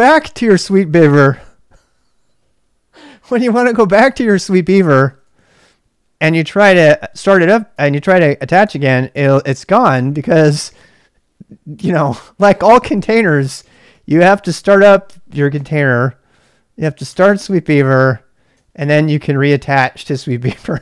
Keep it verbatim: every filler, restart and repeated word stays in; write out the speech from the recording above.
back to your sweet beaver, when you want to go back to your sweet beaver and you try to start it up and you try to attach again, it'll, it's gone because, you know, like all containers, you have to start up your container. You have to start Sweet Beaver, and then you can reattach to Sweet Beaver.